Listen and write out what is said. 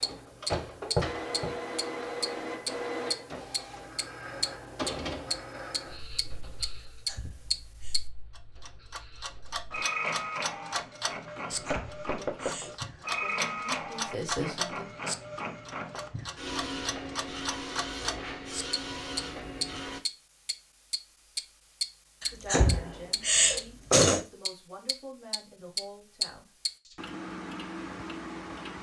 The most wonderful man in the whole town.